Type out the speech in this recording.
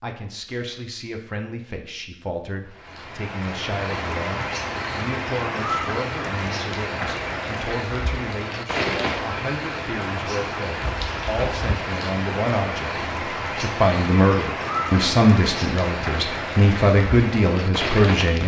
"I can scarcely see a friendly face," she faltered, taking a shy look around. Anya Corner swirled her hands as if she told her to relate her story. 100 theories were afloat, all centering around the one object, to find the murderer. With some distant relatives, and he thought a good deal of his protégé